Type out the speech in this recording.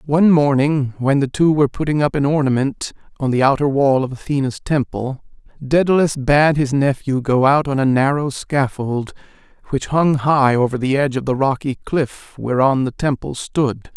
One morning, when the two were putting up an ornament on the outer wall of Athena's temple, Daedalus bade his nephew go out on a narrow scaffold which hung high over the edge of the rocky cliff whereon the temple stood.